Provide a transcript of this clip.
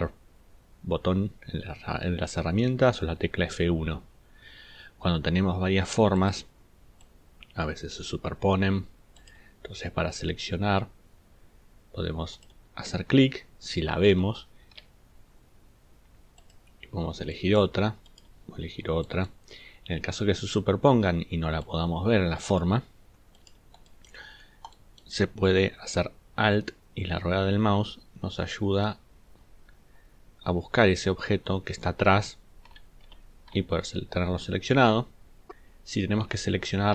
botón en las herramientas o la tecla F1. Cuando tenemos varias formas, a veces se superponen. Entonces, para seleccionar podemos hacer clic si la vemos y podemos elegir otra o elegir otra. En el caso que se superpongan y no la podamos ver en la forma, se puede hacer Alt y la rueda del mouse nos ayuda a buscar ese objeto que está atrás y poder tenerlo seleccionado. Si tenemos que seleccionar